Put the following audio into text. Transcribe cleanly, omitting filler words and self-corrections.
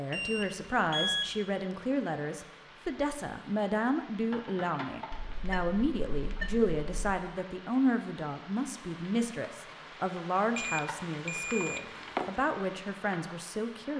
There, to her surprise, she read in clear letters, Fidessa, Madame du Launay. Now immediately, Julia decided that the owner of the dog must be the mistress of the large house near the school, about which her friends were so curious.